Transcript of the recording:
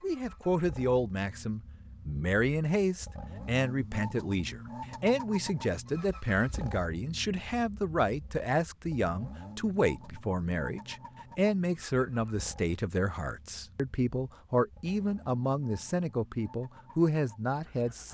we have quoted the old maxim, marry in haste and repent at leisure. And we suggested that parents and guardians should have the right to ask the young to wait before marriage and make certain of the state of their hearts. People, or even among the cynical people who has not had